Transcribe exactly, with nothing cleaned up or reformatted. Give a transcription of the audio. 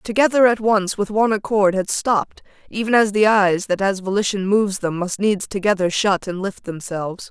together at once with one accord had stopped, even as the eyes that as volition moves them must needs together shut and lift themselves.